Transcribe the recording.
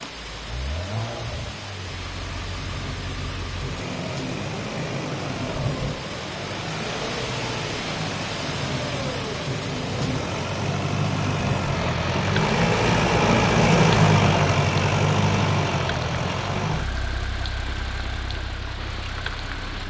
(no speech)